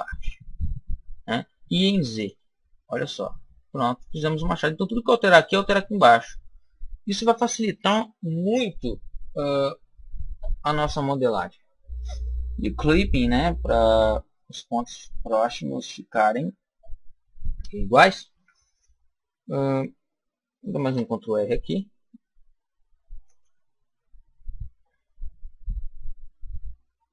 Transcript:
parte. Né? E em Z. Olha só. Pronto, fizemos uma chave. Então tudo que eu alterar aqui embaixo. Isso vai facilitar muito a nossa modelagem. E o clipping, né, para os pontos próximos ficarem iguais. Vou dar mais um Ctrl R aqui.